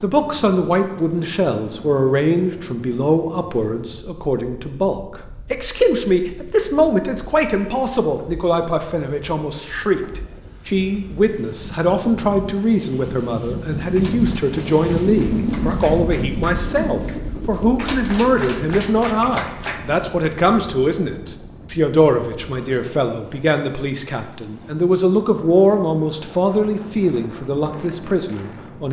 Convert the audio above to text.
The books on the white wooden shelves were arranged from below upwards according to bulk. "Excuse me, at this moment it's quite impossible," Nikolai Parfenovitch almost shrieked. She, witness, had often tried to reason with her mother and had induced her to join a league. "Struck all of a heap myself, for who can have murdered him if not I?" "That's what it comes to, isn't it?" "Fyodorovitch, my dear fellow," began the police captain, and there was a look of warm, almost fatherly feeling for the luckless prisoner on